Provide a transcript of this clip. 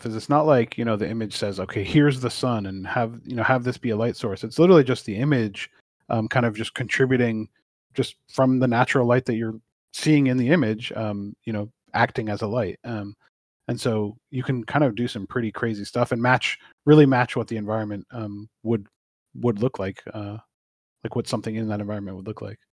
Because it's not like, you know, the image says, okay, here's the sun and have this be a light source. It's literally just the image kind of just contributing just from the natural light that you're seeing in the image, you know, acting as a light. And so you can kind of do some pretty crazy stuff and really match what the environment would look like what something in that environment would look like.